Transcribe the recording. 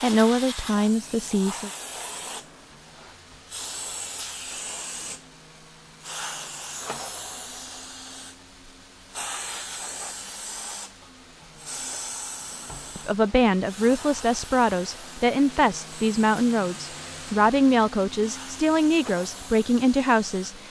At no other time is the sea so of a band of ruthless desperados that infest these mountain roads, robbing mail coaches, stealing Negroes, breaking into houses,